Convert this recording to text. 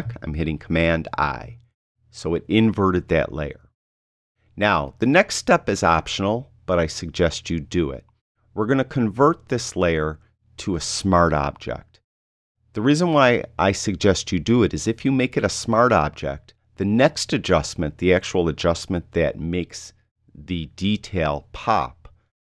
I'm hitting Command-I. So it inverted that layer. Now, the next step is optional, but I suggest you do it. We're going to convert this layer to a smart object. The reason why I suggest you do it is if you make it a smart object, the next adjustment, the actual adjustment that makes the detail pop,